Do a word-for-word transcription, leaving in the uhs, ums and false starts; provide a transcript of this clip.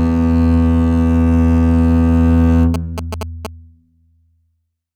(no speech)